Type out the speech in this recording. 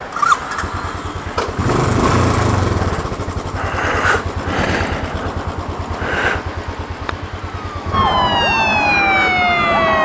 (no speech)